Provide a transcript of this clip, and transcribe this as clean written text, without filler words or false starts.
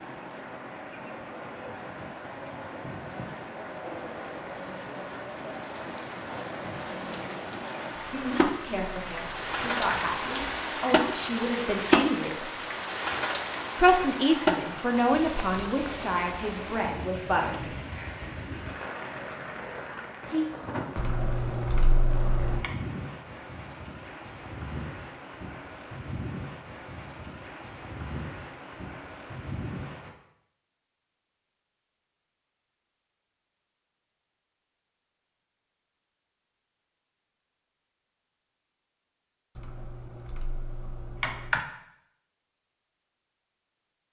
You must care for her. She's not happy. Oh, she would have been angry. Preston Eastman, for knowing upon which side his bread was buttered.